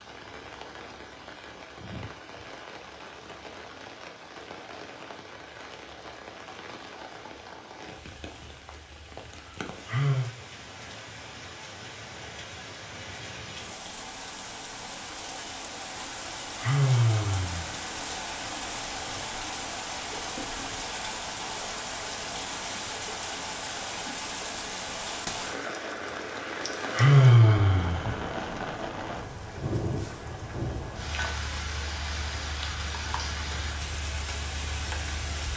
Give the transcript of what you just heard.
(no speech)